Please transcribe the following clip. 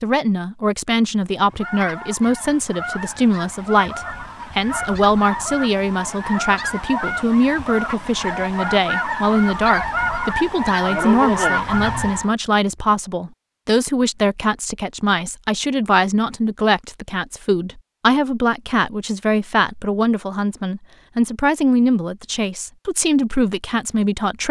The retina, or expansion of the optic nerve, is most sensitive to the stimulus of light. Hence, a well-marked ciliary muscle contracts the pupil to a mere vertical fissure during the day, while in the dark, the pupil dilates enormously and lets in as much light as possible. Those who wish their cats to catch mice, I should advise not to neglect the cat's food. I have a black cat which is very fat but a wonderful huntsman, and surprisingly nimble at the chase. It would seem to prove that cats may be taught